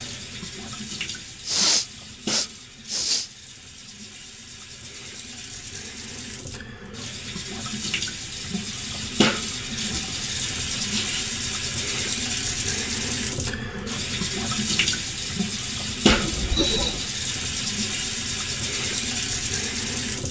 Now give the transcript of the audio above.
(no speech)